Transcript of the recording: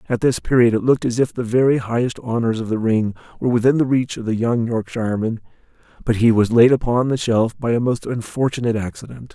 At this period it looked as if the very highest honours of the ring were within the reach of the young Yorkshireman, but he was laid upon the shelf by a most unfortunate accident.